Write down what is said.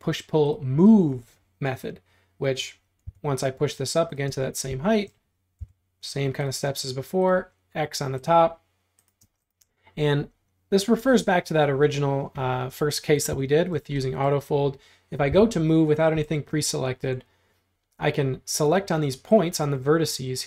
push-pull-move method, which once I push this up again to that same height, same kind of steps as before, X on the top. And this refers back to that original first case that we did with using AutoFold. If I go to move without anything pre-selected, I can select on these points on the vertices